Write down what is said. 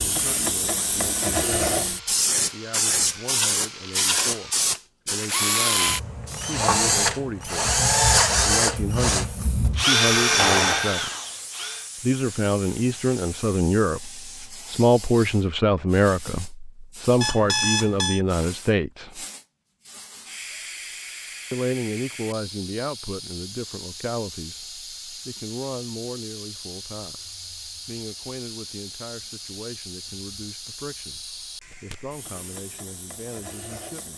The average is 184. In 1890, 244. In 1900, 287. These are found in Eastern and Southern Europe, small portions of South America, some parts even of the United States. Regulating and equalizing the output in the different localities, it can run more nearly full time. Being acquainted with the entire situation, it can reduce the friction. A strong combination has advantages in shipment.